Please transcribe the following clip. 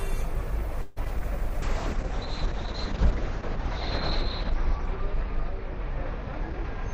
(no speech)